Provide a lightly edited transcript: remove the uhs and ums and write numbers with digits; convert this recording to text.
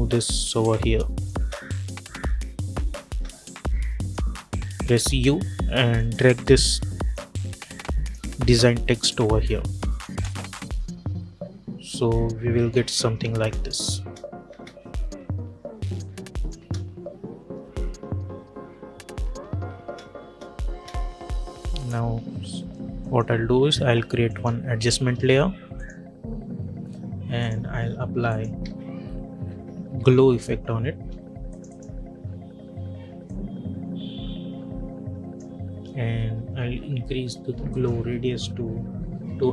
this over here. Press U and drag this design text over here. So we will get something like this. Now what I'll do is I'll create one adjustment layer and I'll apply glow effect on it, and I'll increase the glow radius to